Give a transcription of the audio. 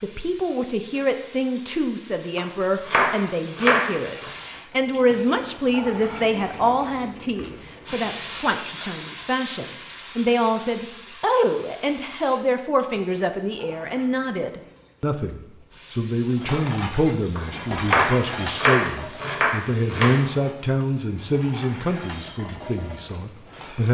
The people were to hear it sing too, said the emperor, and they did hear it, and were as much pleased as if they had all had tea, for that's quite the Chinese fashion. And they all said, "Oh," and held their forefingers up in the air and nodded. Nothing. So they returned and told their master, whose bust was stolen, that they had ransacked towns and cities and countries for the thing he sought, and